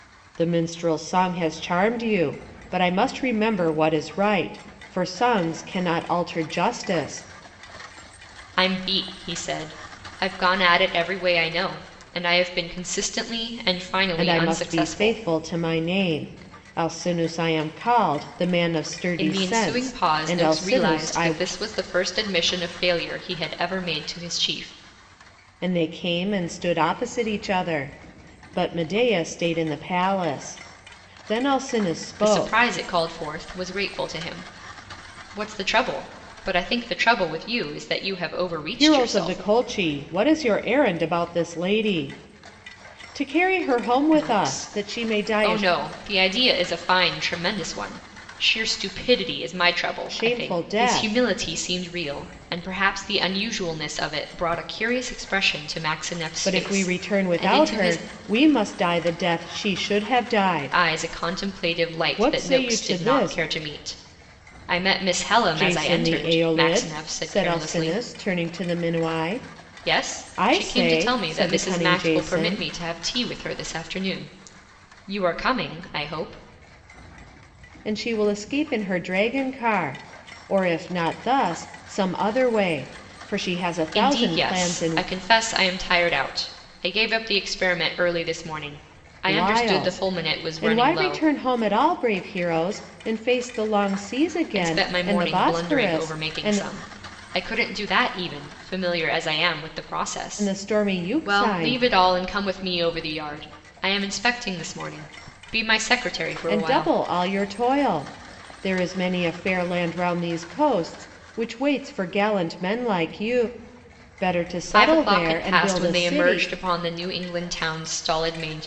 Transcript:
The minstrel's song has charmed you, but I must remember what is right, for songs cannot alter justice. I'm beat, he said. I've gone at it every way I know, and I have been consistently and finally unsuccessful. And I must be faithful to my name. Alcinous I am called, the man of sturdy sense. In the ensuing pause, Nos realized that this was the first admission of failure he had ever made to his chief. And they came and stood opposite each other. But Medea stayed in the palace. Then Alcinous spoke. The surprise it called forth was grateful to him. What's the trouble? But I think the trouble with you is that you have overreached yourself. Heroes of the Colchi, what is your errand about this lady? To carry her home with us, that she may die. Oh no, the idea is a fine, tremendous one. Sheer stupidity is my trouble, Shameful death. His humility seemed real, and perhaps the unusualness of it brought a curious expression to Maxineff's face. But if we return without her, we must die the death she should have died. Eyes a contemplative light that Noakes did not care to meet. I met Miss Helem as I entered, Maxineff said carelessly. Alcinous, turning to the Minuai. Yes, she came to tell me that Mrs. Max will permit me to have tea with her this afternoon. You are coming, I hope. And she will escape in her dragon car, or if not thus, some other way, for she has 1,000 plans in... I confess I am tired out. I gave up the experiment early this morning. I understood the fulminate was running low. And why return home at all, brave heroes, and face the long seas again, and the Bosphorus, over making some. I couldn't do that even, familiar as I am with the process. And the stormy Euxine. Well, leave it all and come with me over the yard. I am inspecting this morning. Be my secretary for a while. And double all your toil. There is many a fair land round these coasts, which waits for gallant men like you. Better to settle there and build a city. 5 o'clock had passed when they emerged upon the New England town's stolid main